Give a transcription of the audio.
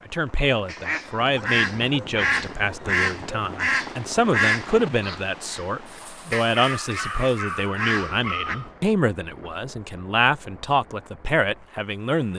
I turned pale at that, for I have made many jokes to pass the weary time, and some of them could have been of that sort, though I had honestly supposed that they were new when I made them. Tamer than it was, and can laugh and talk like the parrot, having learned